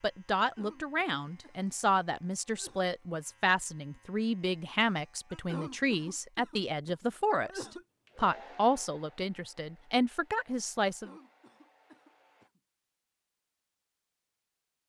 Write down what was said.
But Dot looked around and saw that Mr. Split was fastening 3 big hammocks between the trees at the edge of the forest. Pot also looked interested and forgot his slice of...